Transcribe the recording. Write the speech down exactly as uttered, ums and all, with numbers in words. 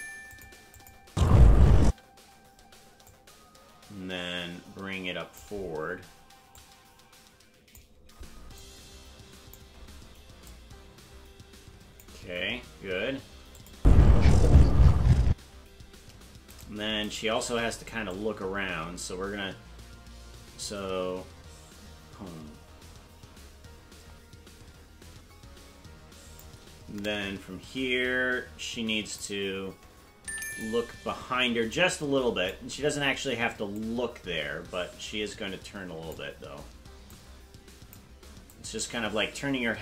And then bring it up forward. Okay, good. And then she also has to kind of look around, so we're gonna... So... Hmm. Then from here, she needs to look behind her just a little bit. And she doesn't actually have to look there, but she is going to turn a little bit, though. It's just kind of like turning her